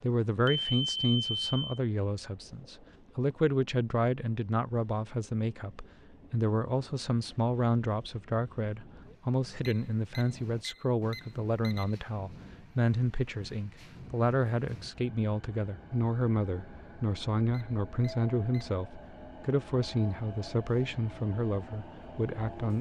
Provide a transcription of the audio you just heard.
They were the very faint stains of some other yellow substance, a liquid which had dried and did not rub off as the makeup, and there were also some small round drops of dark red, almost hidden in the fancy red scrollwork of the lettering on the towel, Manton Pictures, Inc. The latter had escaped me altogether. Nor her mother, nor Sonia, nor Prince Andrew himself could have foreseen how the separation from her lover would act on